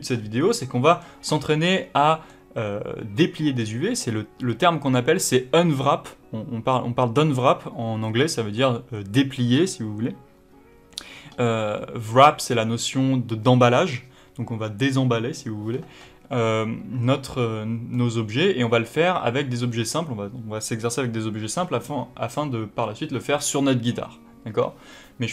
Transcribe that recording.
Cette vidéo, c'est qu'on va s'entraîner à déplier des UV. C'est le terme qu'on appelle, c'est unwrap. On parle d'unwrap en anglais, ça veut dire déplier si vous voulez. Wrap, c'est la notion d'emballage, donc on va désemballer si vous voulez nos objets, et on va le faire avec des objets simples. On va s'exercer avec des objets simples afin de par la suite le faire sur notre guitare, d'accord ?